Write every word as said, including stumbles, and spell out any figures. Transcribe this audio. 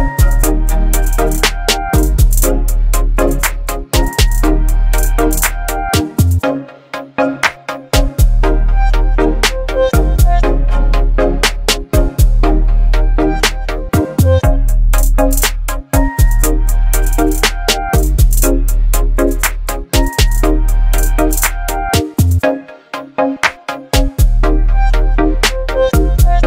(no speech)